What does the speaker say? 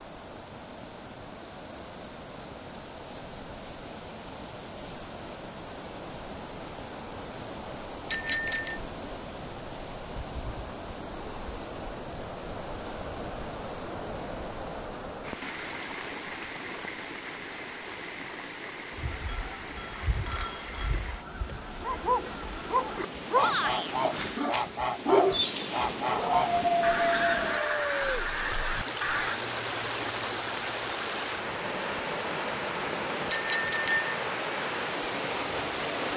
(no speech)